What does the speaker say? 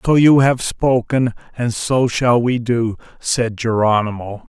For you have spoken, and so shall we do, said Geronimo.